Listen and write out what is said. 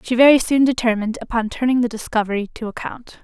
she very soon determined upon turning the discovery to account.